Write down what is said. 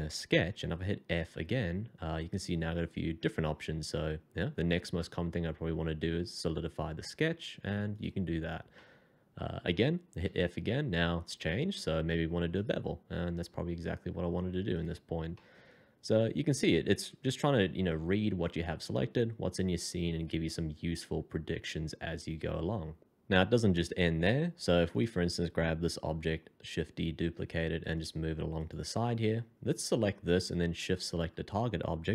sketch and if I hit F again, you can see now I got a few different options. So yeah, the next most common thing I probably want to do is solidify the sketch, and you can do that. Again, hit F again, now it's changed, so maybe we want to do a bevel, and that's probably exactly what I wanted to do in this point. So you can see it's just trying to, read what you have selected, what's in your scene, and give you some useful predictions as you go along. Now, it doesn't just end there. So if we, for instance, grab this object, Shift D, duplicate it, and just move it along to the side here, let's select this and then Shift select the target object.